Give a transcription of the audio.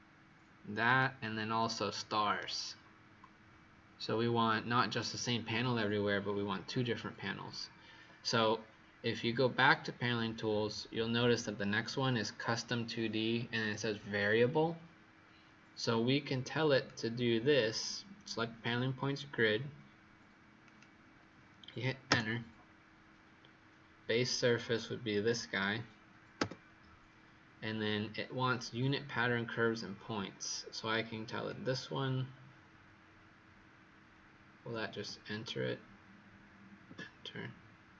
that, and then also stars. So we want not just the same panel everywhere, but we want 2 different panels. So if you go back to paneling tools, you'll notice that the next one is custom 2D and it says variable. So we can tell it to do this. Select paneling points grid. You hit enter. Base surface would be this guy. And then it wants unit pattern curves and points. So I can tell it this one. Will that just enter it? Enter.